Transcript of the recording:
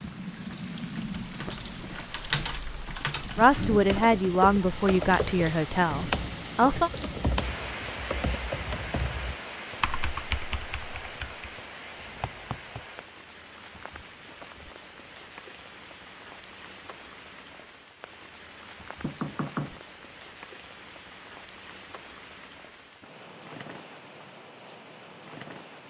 Rost would have had you long before you got to your hotel. Alpha?